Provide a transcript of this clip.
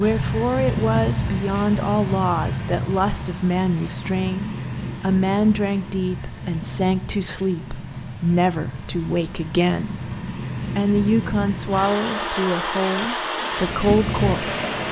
Wherefore it was beyond all laws that lust of man restrain. A man drank deep and sank to sleep, never to wake again. And the Yukon swallowed through a hole the cold corpse